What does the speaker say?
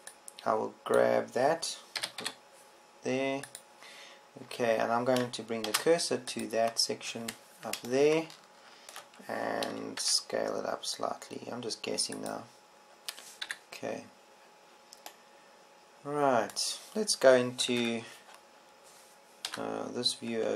I will grab that there. Okay, and I'm going to bring the cursor to that section up there and scale it up slightly. I'm just guessing now. Okay. Right, let's go into this view